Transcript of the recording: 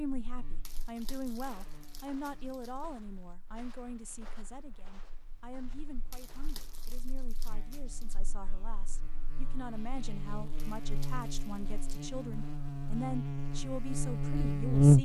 Extremely happy. I am doing well. I am not ill at all anymore. I am going to see Cosette again. I am even quite hungry. It is nearly 5 years since I saw her last. You cannot imagine how much attached one gets to children. And then she will be so pretty, you will see.